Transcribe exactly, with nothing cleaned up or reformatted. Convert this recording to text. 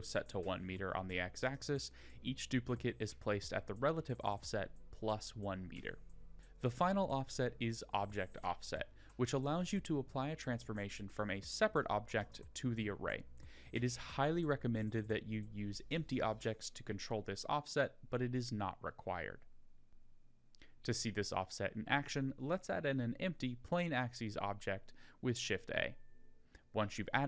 set to one meter on the x-axis, each duplicate is placed at the relative offset plus one meter. The final offset is object offset, which allows you to apply a transformation from a separate object to the array. It is highly recommended that you use empty objects to control this offset, but it is not required. To see this offset in action, let's add in an empty plain axes object with Shift A. Once you've added